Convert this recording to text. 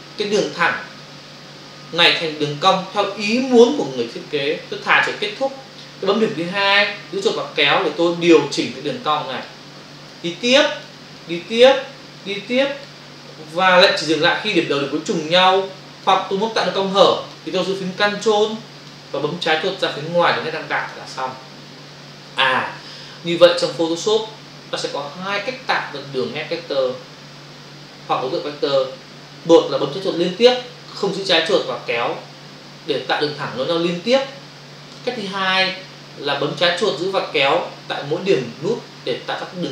cái đường thẳng này thành đường cong theo ý muốn của người thiết kế. Tôi thả chuột kết thúc, tôi bấm điểm thứ hai, giữ chuột vào kéo để tôi điều chỉnh cái đường cong này. Đi tiếp và lại chỉ dừng lại khi điểm đầu điểm cuối trùng nhau, hoặc tôi muốn tạo được cong hở thì tôi giữ phím Ctrl và bấm trái chuột ra phía ngoài để nét đang tạo là xong. Như vậy trong Photoshop ta sẽ có hai cách tạo được đường nét vector hoặc đối tượng vector. Một là bấm trái chuột liên tiếp, không giữ trái chuột và kéo để tạo đường thẳng nối nhau liên tiếp. Cách thứ hai là bấm trái chuột giữ và kéo tại mỗi điểm nút để tạo các đường